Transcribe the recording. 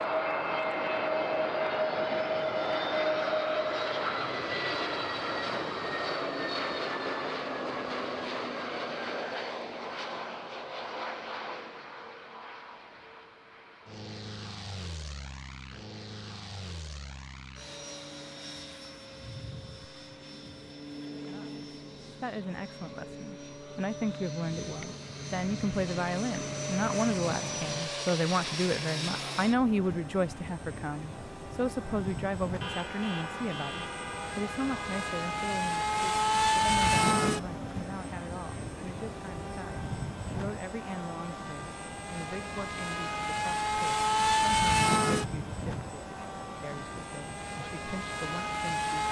That is an excellent lesson, and I think you have learned it well. Then you can play the violin. You're not one of the lads can, though they want to do it very much. I know he would rejoice to have her come, so suppose we drive over this afternoon and see about it. It is so much nicer than sitting in the street, but then now I had it all, and a good time besides. We rode every animal on the place, and the big horse and beast of the top pit. Sometimes she very sweet day, and she pinched the one thing she